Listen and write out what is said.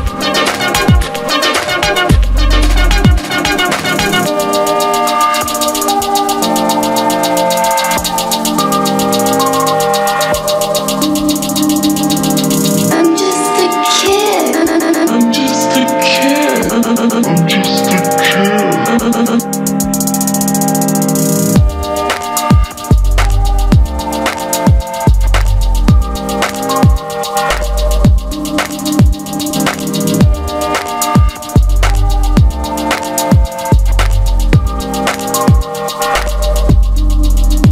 (no speech)